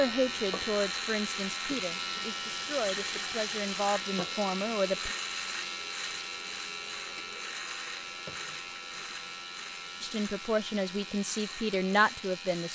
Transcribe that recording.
Her hatred towards, for instance, Peter, is destroyed if the pleasure involved in the former or the... in proportion as we conceive Peter not to have been the